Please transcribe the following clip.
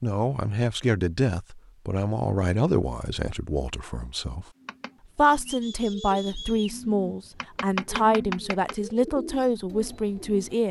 "No, I'm half scared to death, but I'm all right otherwise," answered Walter for himself. Fastened him by the 3 smalls, and tied him so that his little toes were whispering to his ear